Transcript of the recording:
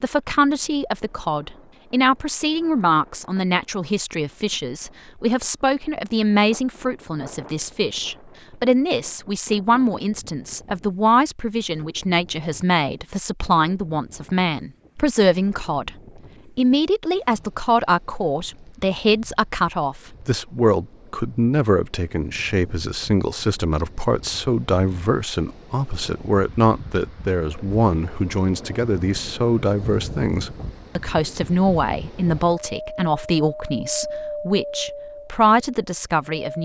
The fecundity of the cod. In our preceding remarks on the natural history of fishes, we have spoken of the amazing fruitfulness of this fish. But in this we see one more instance of the wise provision which nature has made for supplying the wants of man. Preserving cod. Immediately as the cod are caught, their heads are cut off. This world could never have taken shape as a single system out of parts so diverse and opposite, were it not that there is one who joins together these so diverse things. The coasts of Norway, in the Baltic, and off the Orkneys, which, prior to the discovery of